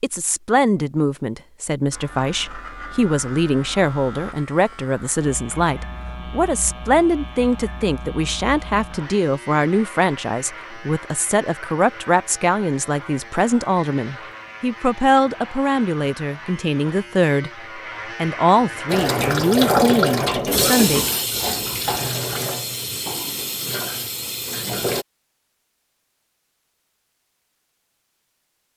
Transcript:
"It's a splendid movement," said Mr. Fyshe. He was a leading shareholder and director of the Citizens Light. "What a splendid thing to think that we shan't have to deal for our new franchise with a set of corrupt rapscallions like these present aldermen." He propelled a perambulator containing the third, and all three were newly clean, Sunday.